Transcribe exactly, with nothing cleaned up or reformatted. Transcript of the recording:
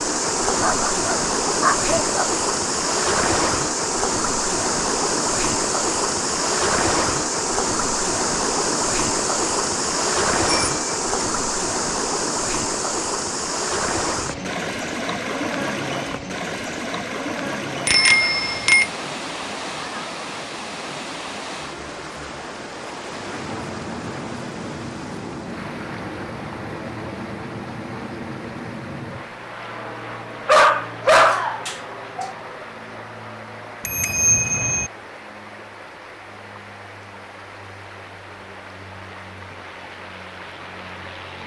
(no speech)